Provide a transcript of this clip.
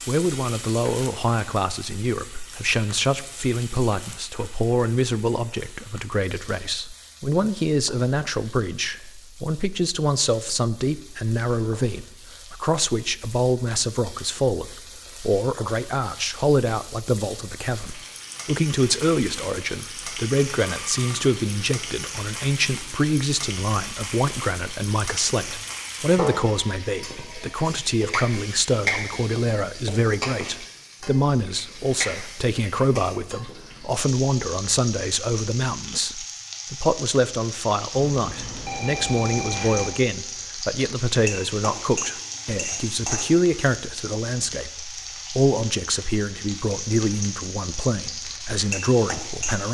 Where would one of the lower or higher classes in Europe have shown such feeling politeness to a poor and miserable object of a degraded race? When one hears of a natural bridge, one pictures to oneself some deep and narrow ravine, across which a bold mass of rock has fallen, or a great arch hollowed out like the vault of a cavern. Looking to its earliest origin, the red granite seems to have been injected on an ancient pre-existing line of white granite and mica slate. Whatever the cause may be, the quantity of crumbling stone on the Cordillera is very great. The miners, also, taking a crowbar with them, often wander on Sundays over the mountains. The pot was left on fire all night. The next morning it was boiled again, but yet the potatoes were not cooked. Air gives a peculiar character to the landscape, all objects appearing to be brought nearly into one plane, as in a drawing or panorama.